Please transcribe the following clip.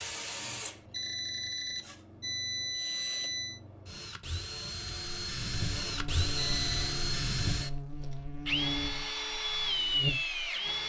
(no speech)